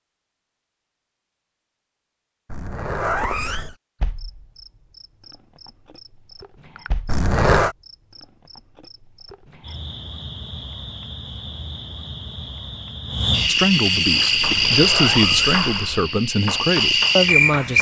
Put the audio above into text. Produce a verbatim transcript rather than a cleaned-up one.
Strangled the beast, just as he had strangled the serpents in his cradle. Of your majesty.